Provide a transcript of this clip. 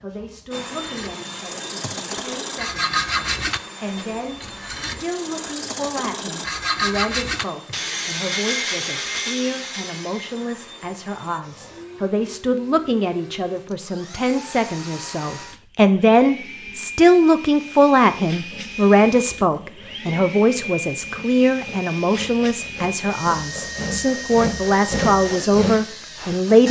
So they stood looking at each other for just a few seconds. And then, still looking full at him, Miranda spoke, and her voice was as clear and emotionless as her eyes. So they stood looking at each other for some 10 seconds or so. And then, still looking full at him, Miranda spoke, and her voice was as clear and emotionless as her eyes. Cinque Fourth, the last trial was over, and Lady